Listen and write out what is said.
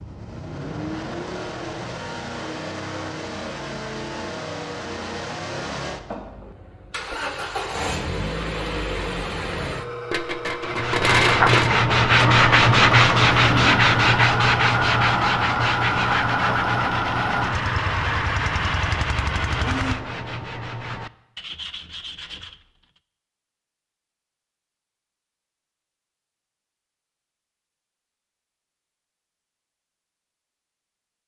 (no speech)